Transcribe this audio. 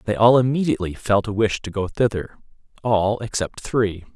They all immediately felt a wish to go thither, all except 3.